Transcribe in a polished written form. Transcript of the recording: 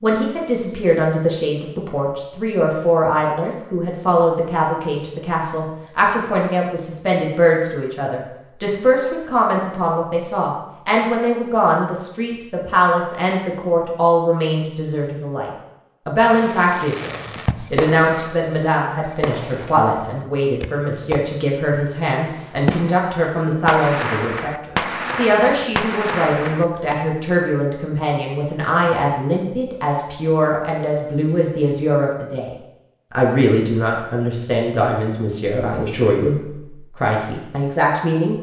When he had disappeared under the shades of the porch, 3 or 4 idlers, who had followed the cavalcade to the castle, after pointing out the suspended birds to each other, dispersed with comments upon what they saw, and when they were gone, the street, the palace, and the court all remained deserted alike. A bell, in fact, did ring. It announced that Madame had finished her toilette and waited for Monsieur to give her his hand and conduct her from the salon to the refectory. The other, she who was writing, looked at her turbulent companion with an eye as limpid, as pure, and as blue as the azure of the day. "I really do not understand diamonds, Monsieur, I assure you," cried he. "My exact meaning